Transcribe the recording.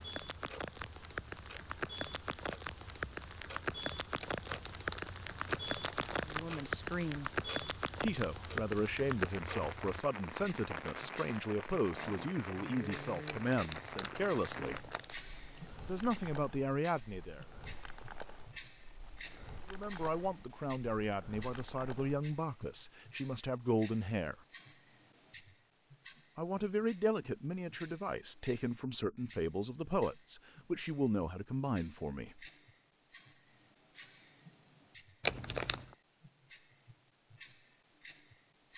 The woman screams. Tito, rather ashamed of himself for a sudden sensitiveness strangely opposed to his usual easy self-command, said carelessly, "There's nothing about the Ariadne there. Remember, I want the crowned Ariadne by the side of the young Bacchus. She must have golden hair. I want a very delicate miniature device taken from certain fables of the poets, which you will know how to combine for me."